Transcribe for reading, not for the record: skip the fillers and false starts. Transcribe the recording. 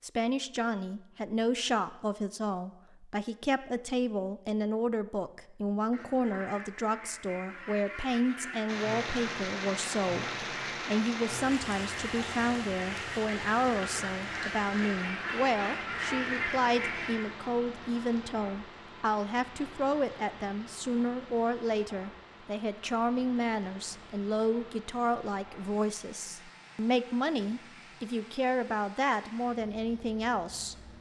Spanish Johnny had no shop of his own, but he kept a table and an order book in one corner of the drugstore where paints and wallpaper were sold, and he was sometimes to be found there for an hour or so about noon. "Well," she replied in a cold, even tone, "I'll have to throw it at them sooner or later." They had charming manners and low, guitar-like voices. "Make money, if you care about that more than anything else,"